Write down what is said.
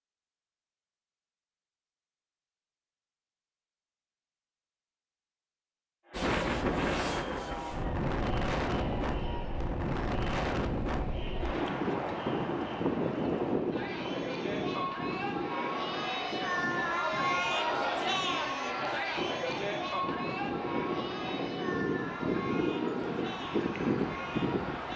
(no speech)